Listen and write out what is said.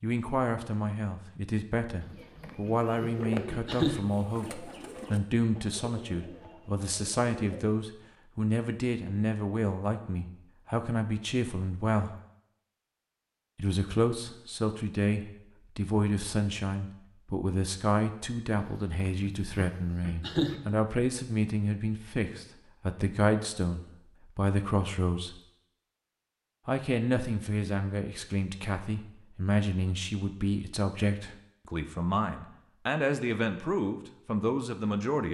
You inquire after my health. It is better, but while I remain cut off from all hope, and doomed to solitude, or the society of those who never did and never will like me, how can I be cheerful and well? It was a close, sultry day, devoid of sunshine, but with a sky too dappled and hazy to threaten rain, and our place of meeting had been fixed at the guide-stone by the crossroads. I care nothing for his anger, exclaimed Cathy, imagining she would be its object. From mine, and as the event proved, from those of the majority